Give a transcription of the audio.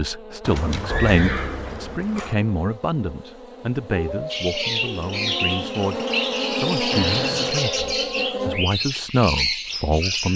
still unexplained, spring became more abundant, and the bathers walking below on the greensward saw a human skeleton as white as snow fall from